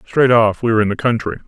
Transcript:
Straight off, we were in the country.